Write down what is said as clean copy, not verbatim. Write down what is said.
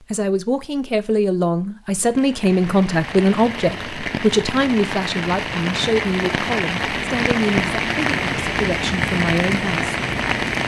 As I was walking carefully along, I suddenly came in contact with an object, which a tiny flash of lightning showed me with Colin standing in exactly the opposite direction from my own house.